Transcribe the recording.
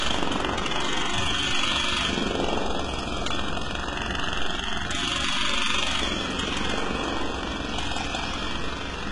(no speech)